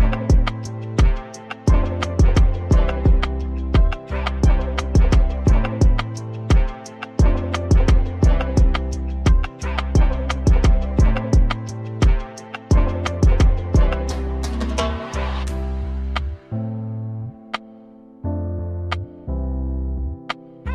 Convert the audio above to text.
(no speech)